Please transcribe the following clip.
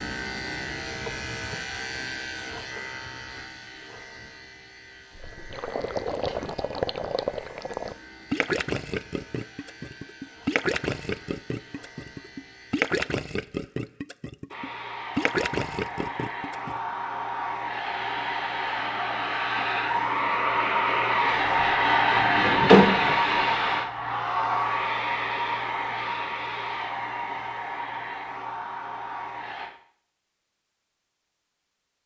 (no speech)